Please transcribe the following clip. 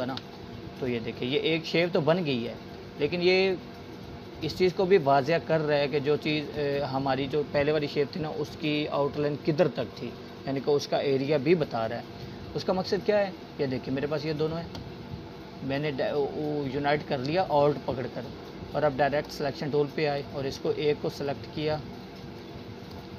ना। तो ये देखिए ये एक शेप तो बन गई है, लेकिन ये इस चीज़ को भी वाज़िया कर रहा है कि जो चीज़ हमारी जो पहले वाली शेप थी ना उसकी आउटलाइन किधर तक थी, यानी कि उसका एरिया भी बता रहा है। उसका मकसद क्या है, ये देखिए मेरे पास ये दोनों है, मैंने यूनाइट कर लिया ऑल्ट पकड़ कर, और अब डायरेक्ट सिलेक्शन टूल पे आए और इसको एक को सिलेक्ट किया